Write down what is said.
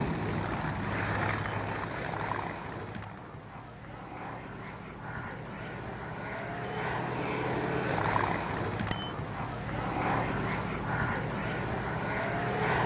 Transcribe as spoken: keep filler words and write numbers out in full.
(no speech)